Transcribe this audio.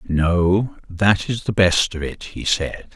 "No, that is the best of it," he said.